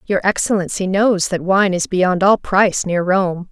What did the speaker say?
Your Excellency knows that wine is beyond all price near Rome.